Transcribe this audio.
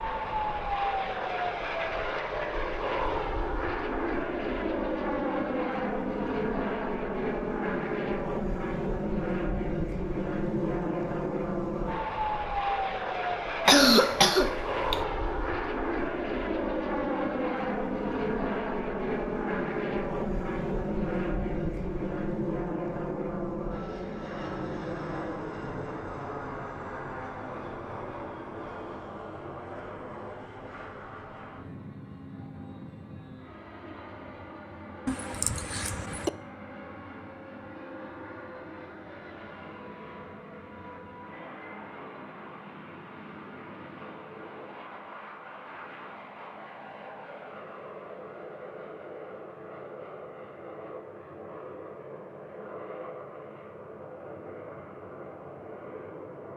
(no speech)